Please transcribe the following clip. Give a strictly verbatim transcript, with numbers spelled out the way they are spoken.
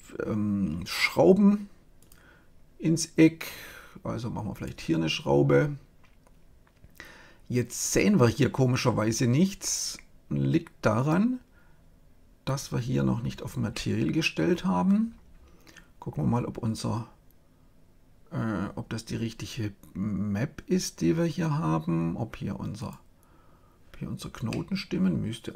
ähm, Schrauben ins Eck. Also machen wir vielleicht hier eine Schraube. Jetzt sehen wir hier komischerweise nichts. Liegt daran, dass wir hier noch nicht auf Material gestellt haben. Gucken wir mal, ob unser äh, ob das die richtige Map ist, die wir hier haben. Ob hier unser, ob hier unsere Knoten stimmen. Müsste